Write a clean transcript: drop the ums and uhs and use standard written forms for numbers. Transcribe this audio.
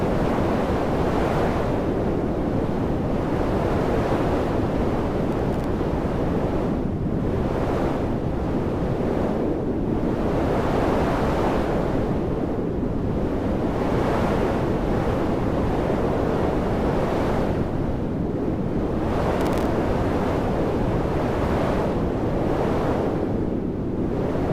(no speech)